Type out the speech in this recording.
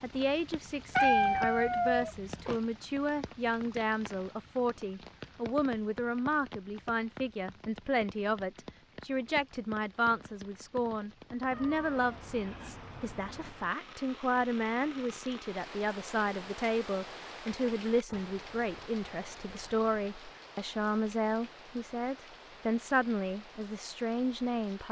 At the age of 16, I wrote verses to a mature young damsel of 40, a woman with a remarkably fine figure, and plenty of it. She rejected my advances with scorn, and I've never loved since. "Is that a fact?" inquired a man who was seated at the other side of the table, and who had listened with great interest to the story. "Yes, mademoiselle," he said. Then suddenly, as this strange name